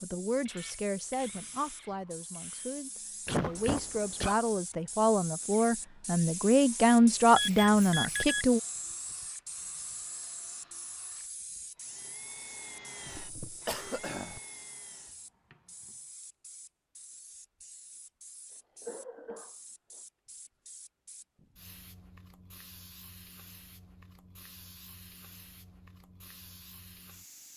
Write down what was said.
But the words were scarce said when off fly those monks' hoods, the waist robes rattle as they fall on the floor, and the grey gowns drop down and are kicked away.